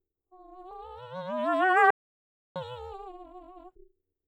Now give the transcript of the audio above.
(no speech)